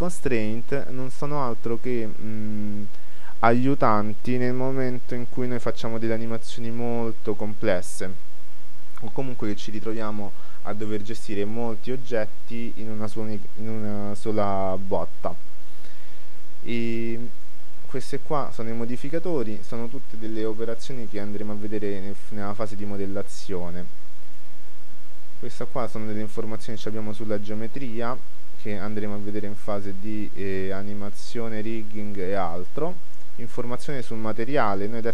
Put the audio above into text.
constraint non sono altro che aiutanti nel momento in cui noi facciamo delle animazioni molto complesse, o comunque che ci ritroviamo a dover gestire molti oggetti in una sola botta. E queste qua sono i modificatori, sono tutte delle operazioni che andremo a vedere nella fase di modellazione. Questa qua sono delle informazioni che abbiamo sulla geometria, che andremo a vedere in fase di animazione, rigging e altro. Informazioni sul materiale, noi adesso